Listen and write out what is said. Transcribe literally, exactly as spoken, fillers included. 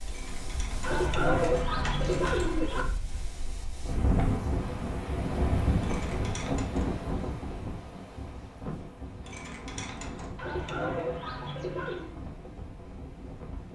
(no speech)